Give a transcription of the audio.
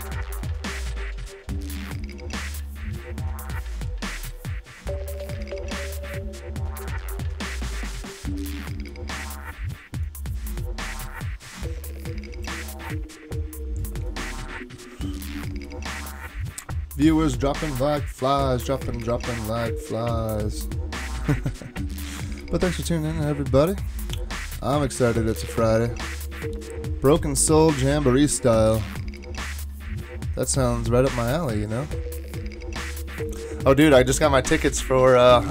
Viewers dropping like flies, dropping like flies. But thanks for tuning in, everybody. I'm excited it's a Friday. Broken Soul Jamboree style. That sounds right up my alley, you know? Oh, dude, I just got my tickets for